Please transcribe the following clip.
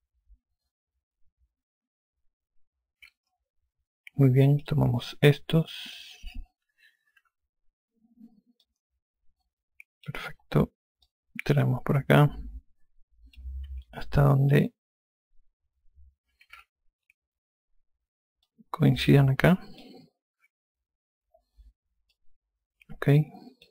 Muy bien, tomamos estos. Perfecto. Traemos por acá hasta donde coincidan acá. Ok.